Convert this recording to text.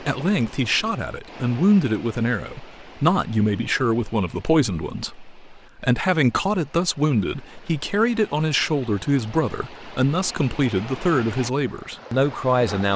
At length he shot at it, and wounded it with an arrow, not, you may be sure, with one of the poisoned ones. And having caught it thus wounded, he carried it on his shoulder to his brother, and thus completed the third of his labors. No cries are now